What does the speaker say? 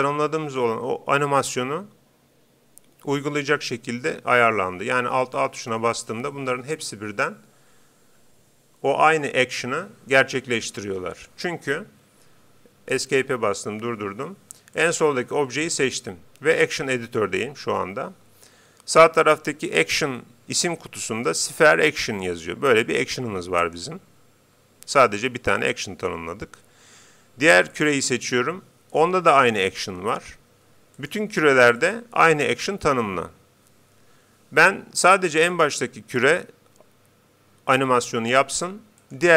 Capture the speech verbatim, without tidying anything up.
Tanımladığımız olan o animasyonu uygulayacak şekilde ayarlandı. Yani Alt A tuşuna bastığımda bunların hepsi birden o aynı action'ı gerçekleştiriyorlar. Çünkü Escape'e bastım, durdurdum. En soldaki objeyi seçtim ve Action Editor'dayım şu anda. Sağ taraftaki Action isim kutusunda Sphere Action yazıyor. Böyle bir action'ımız var bizim. Sadece bir tane action tanımladık. Diğer küreyi seçiyorum. Onda da aynı action var. Bütün kürelerde aynı action tanımlı. Ben sadece en baştaki küre animasyonu yapsın. Diğer